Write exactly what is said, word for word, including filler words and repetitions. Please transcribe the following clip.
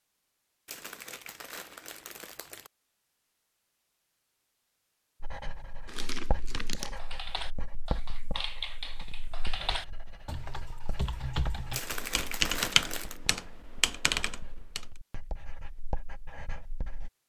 (no speech)